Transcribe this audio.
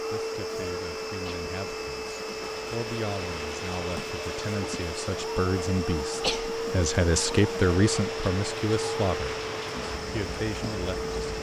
This dictated of human inhabitants, or beyond me is now left with the tendency of such birds and beasts as had escaped their recent promiscuous slaughter. He occasionally left